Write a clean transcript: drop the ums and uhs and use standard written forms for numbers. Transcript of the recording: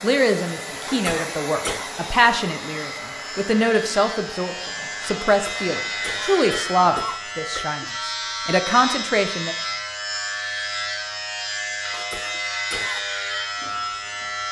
Lyrism is the keynote of the work, a passionate lyrism, with a note of self-absorption, suppressed feeling, truly Slavic, this shyness, and a concentration that